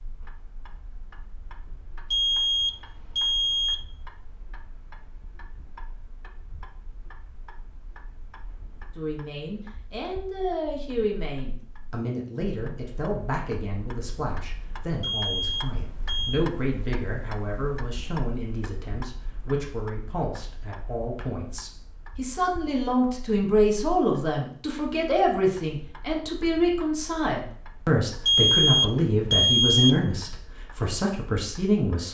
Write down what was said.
To remain, and he remained. A minute later, it fell back again with a splash. Then all was quiet. No great vigor, however, was shown in these attempts, which were repulsed at all points. He suddenly longed to embrace all of them, to forget everything, and to be reconciled. First, they could not believe that he was in earnest, for such a proceeding was